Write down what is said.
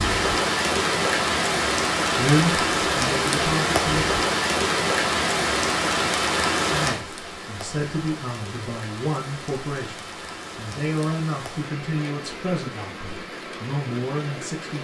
Said to be owned by one corporation, and they are enough to continue its present output, no more than 60